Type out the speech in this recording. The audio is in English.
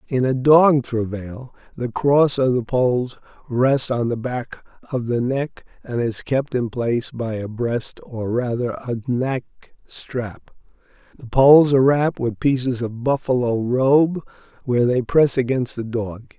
In a dog travail, the cross of the poles rests on the back of the neck and is kept in place by a breast, or rather a neck strap. The poles are wrapped with pieces of buffalo robe where they press against the dog.